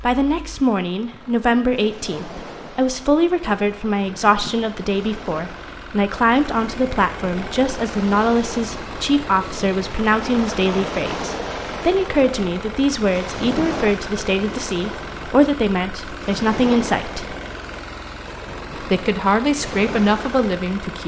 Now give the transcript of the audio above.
By the next morning, November 18th, I was fully recovered from my exhaustion of the day before, and I climbed onto the platform just as the Nautilus's chief officer was pronouncing his daily phrase. Then it occurred to me that these words either referred to the state of the sea, or that they meant, "There's nothing in sight." They could hardly scrape enough of a living to keep